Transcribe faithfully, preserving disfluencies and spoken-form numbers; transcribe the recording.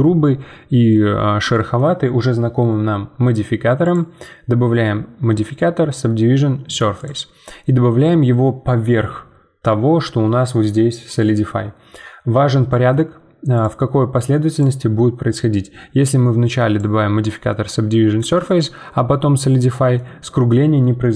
грубый и шероховатый, уже знакомым нам модификатором. Добавляем модификатор Subdivision Surface и добавляем его поверх того, что у нас вот здесь Solidify. Важен порядок, в какой последовательности будет происходить. Если мы вначале добавим модификатор Subdivision Surface, а потом Solidify, скругление не произойдет.